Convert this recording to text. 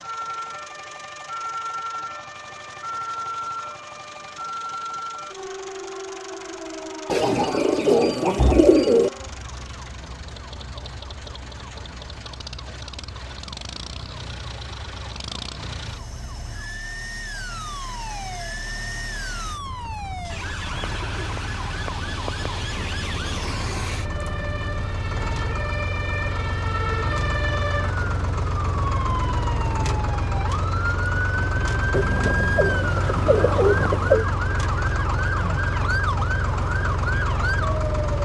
(no speech)